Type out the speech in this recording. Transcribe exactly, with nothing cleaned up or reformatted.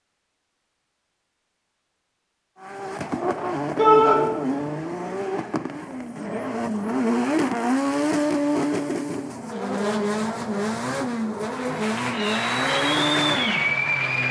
(no speech)